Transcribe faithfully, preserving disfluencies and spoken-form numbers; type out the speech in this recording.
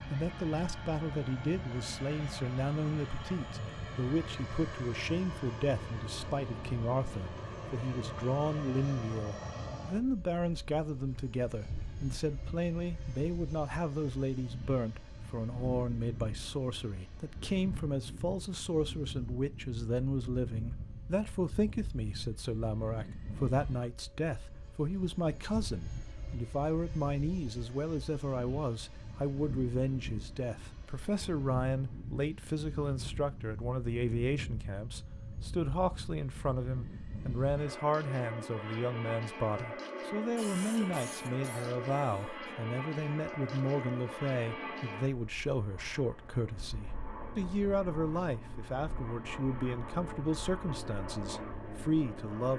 and that the last battle that he did was slaying Sir Nanon le Petit, the which he put to a shameful death in despite of King Arthur, for he was drawn limb-meal. Then the barons gathered them together, and said plainly they would not have those ladies burnt for an horn made by sorcery, that came from as false a sorceress and witch as then was living. That forthinketh me, said Sir Lamorak, for that knight's death, for he was my cousin, and if I were at mine ease as well as ever I was, I would revenge his death. Professor Ryan, late physical instructor at one of the aviation camps, stood Hawksley in front of him and ran his hard hands over the young man's body. So there were many knights made her a vow, whenever they met with Morgan le Fay, that they would show her short courtesy. A year out of her life, if afterward she would be in comfortable circumstances, free to love